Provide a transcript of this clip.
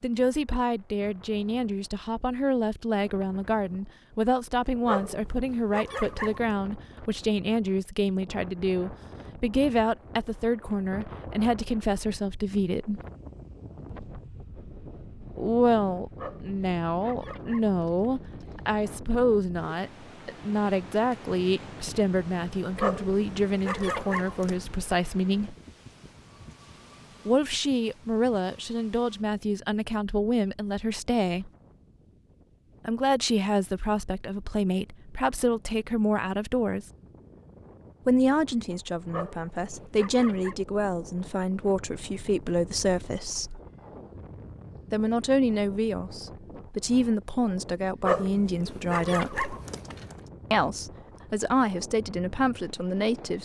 Then Josie Pye dared Jane Andrews to hop on her left leg around the garden, without stopping once or putting her right foot to the ground, which Jane Andrews gamely tried to do, but gave out at the third corner and had to confess herself defeated. Well, now, no, I suppose not. Not exactly, stammered Matthew, uncomfortably, driven into a corner for his precise meaning. What if she, Marilla, should indulge Matthew's unaccountable whim and let her stay? I'm glad she has the prospect of a playmate. Perhaps it'll take her more out of doors. When the Argentines travel in the Pampas, they generally dig wells and find water a few feet below the surface. There were not only no rios, but even the ponds dug out by the Indians were dried up. Else, as I have stated in a pamphlet on the natives,